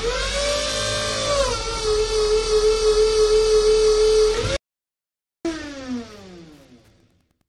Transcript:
(no speech)